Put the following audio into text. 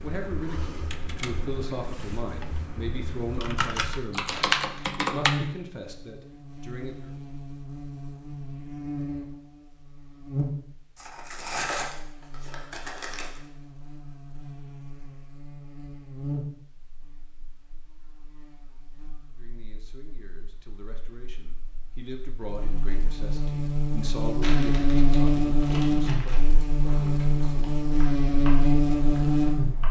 Whatever ridicule to a philosophical mind may be thrown on Child's sermon, it must be confessed that during it during the ensuing years till the Restoration, he lived abroad in great necessity, and saw with indifference the popular court suppress by virtue of